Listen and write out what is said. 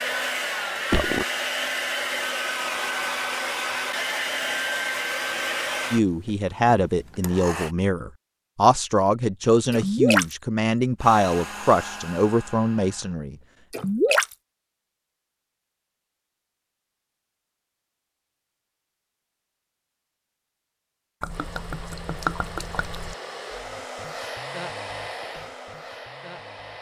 view he had had of it in the oval mirror. Ostrog had chosen a huge, commanding pile of crushed and overthrown masonry.